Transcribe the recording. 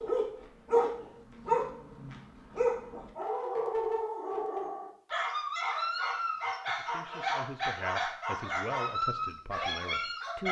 Efficacious on his behalf has his well-attested popularity.